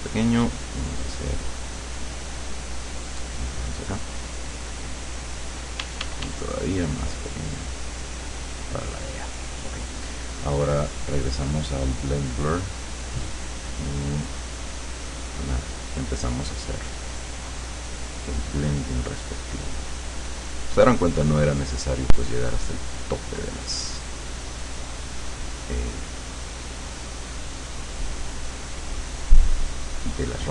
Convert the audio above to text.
pequeño, acá, y todavía más pequeño para la idea. Okay. Ahora regresamos al blend blur y empezamos a hacer el blending respectivo. Se darán cuenta, no era necesario pues llegar hasta el tope de las